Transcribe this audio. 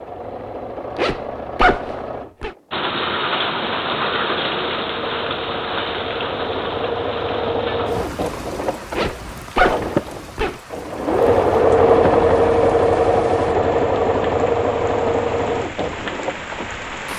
(no speech)